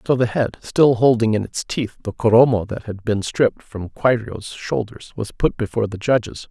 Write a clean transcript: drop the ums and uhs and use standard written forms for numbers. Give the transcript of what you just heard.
So the head, still holding in its teeth the koromo that had been stripped from Kwairyo's shoulders, was put before the judges.